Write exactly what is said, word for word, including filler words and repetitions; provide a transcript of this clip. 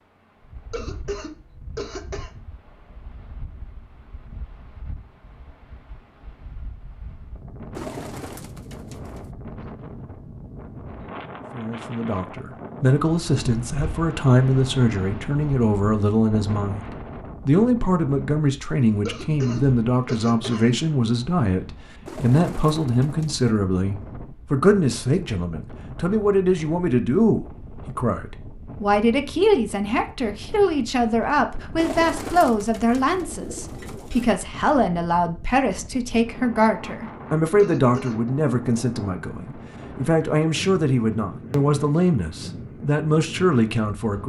From the doctor. Medical assistant sat for a time in the surgery, turning it over a little in his mind. The only part of Montgomery's training which came within the doctor's observation was his diet, and that puzzled him considerably. "For goodness sake, gentlemen, tell me what it is you want me to do," he cried. "Why did Achilles and Hector heal each other up with vast blows of their lances? Because Helen allowed Paris to take her garter." "I'm afraid the doctor would never consent to my going. In fact, I am sure that he would not. There was the lameness. That must surely count for a